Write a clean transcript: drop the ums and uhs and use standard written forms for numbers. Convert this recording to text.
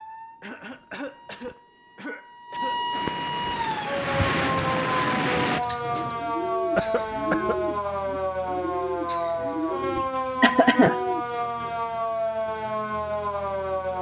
(no speech)